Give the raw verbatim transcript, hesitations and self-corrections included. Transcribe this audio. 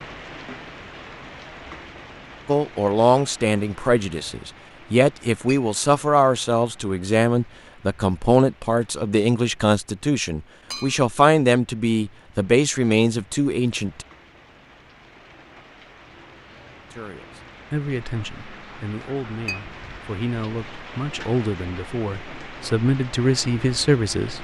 or long-standing prejudices. Yet, if we will suffer ourselves to examine the component parts of the English Constitution, we shall find them to be the base remains of two ancient materials. Every attention, and the old man, for he now looked much older than before, submitted to receive his services.